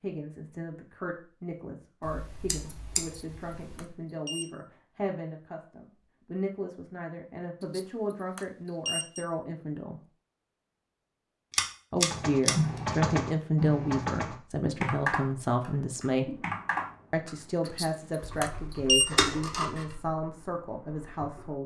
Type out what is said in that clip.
Higgins instead of the Kurt Nicholas or Higgins to which the drunken infidel Weaver had been accustomed. But Nicholas was neither an habitual drunkard nor a thorough infidel. Oh dear, drunken infidel Weaver, said Mr. Hill to himself in dismay. Archie still passed his abstracted gaze and viewed him in a solemn circle of his household.